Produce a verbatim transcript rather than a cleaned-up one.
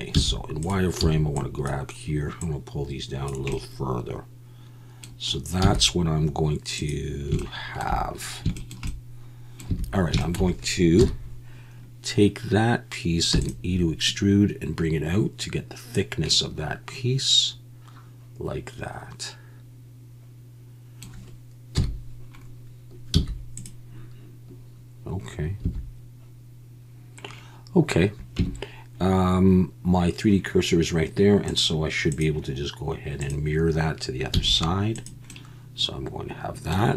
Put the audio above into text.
Okay, so in wireframe, I want to grab here. I'm going to pull these down a little further. So that's what I'm going to have. All right, I'm going to take that piece and E to extrude and bring it out to get the thickness of that piece like that. Okay. Okay. Um, my three D cursor is right there, and so I should be able to just go ahead and mirror that to the other side. So I'm going to have that.